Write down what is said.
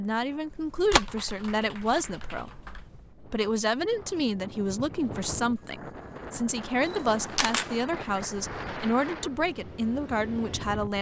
not even concluded for certain that it was the pearl, but it was evident to me that he was looking for something, since he carried the bust past the other houses in order to break it in the garden which had a lamp